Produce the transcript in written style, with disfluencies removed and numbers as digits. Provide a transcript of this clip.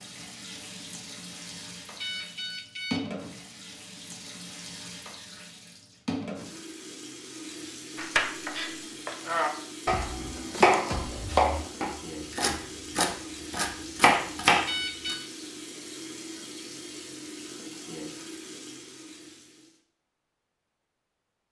(no speech)